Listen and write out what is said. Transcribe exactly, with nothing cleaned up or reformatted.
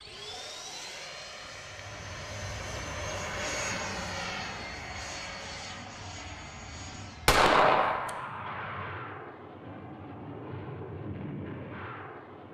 (no speech)